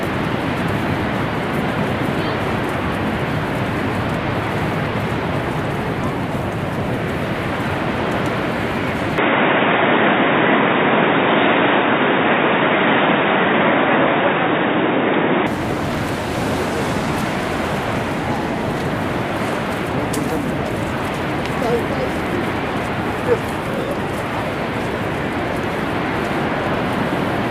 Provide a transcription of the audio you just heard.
(no speech)